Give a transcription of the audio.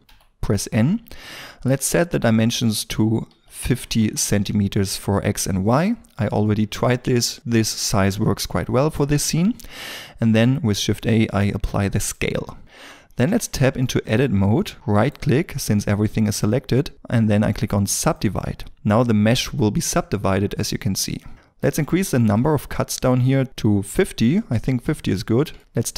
Press N. Let's set the dimensions to 50 centimeters for X and Y. I already tried this. This size works quite well for this scene. And then with Shift A, I apply the scale. Then let's tap into edit mode, right click since everything is selected, and then I click on subdivide. Now the mesh will be subdivided, as you can see. Let's increase the number of cuts down here to 50. I think 50 is good. Let's